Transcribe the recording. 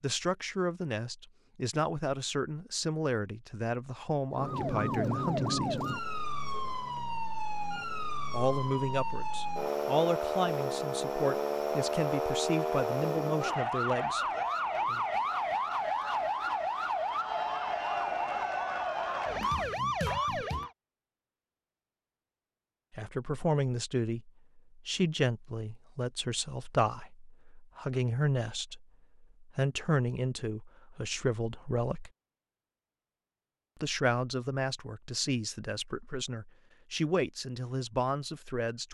The structure of the nest is not without a certain similarity to that of the home occupied during the hunting season. All are moving upwards. All are climbing some support, as can be perceived by the nimble motion of their legs. After performing this duty, she gently lets herself die, hugging her nest and turning into a shriveled relic. The shrouds of the mastwork to seize the desperate prisoner. She waits until his bonds of threads